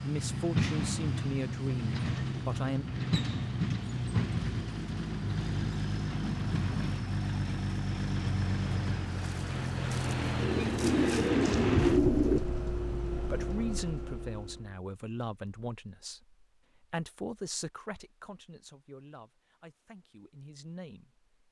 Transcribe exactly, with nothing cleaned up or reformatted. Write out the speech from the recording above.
Misfortune seemed to me a dream, but I am... But reason prevails now over love and wantonness. And for the Socratic continence of your love, I thank you in his name.